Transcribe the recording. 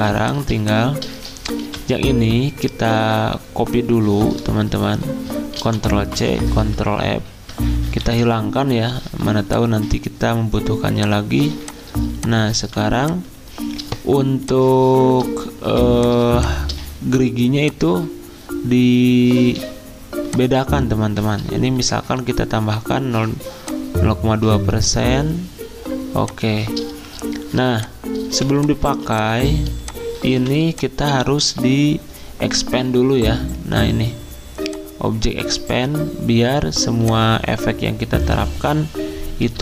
Sekarang tinggal yang ini kita copy dulu teman-teman, Ctrl C, Ctrl F, kita hilangkan ya, mana tahu nanti kita membutuhkannya lagi. Nah sekarang untuk geriginya itu dibedakan teman-teman. Ini misalkan kita tambahkan 0,2%. Oke. Nah sebelum dipakai ini kita harus di expand dulu ya. Nah ini objek expand biar semua efek yang kita terapkan itu